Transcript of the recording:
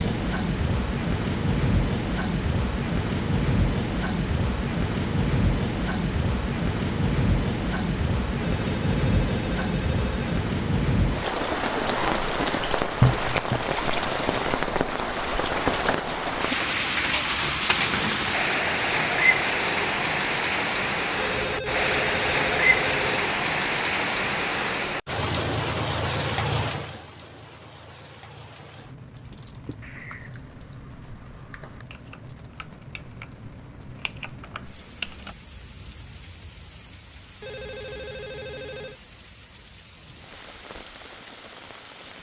(no speech)